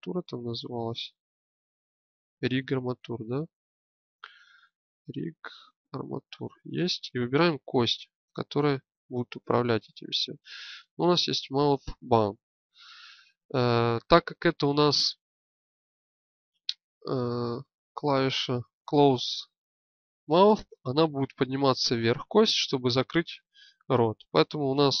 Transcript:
арматура там называлась. Риг арматур, да? Риг арматур есть. И выбираем кость, которая будет управлять этим всем. У нас есть map ban. Так как это у нас клавиша close mouth, она будет подниматься вверх кость, чтобы закрыть рот. Поэтому у нас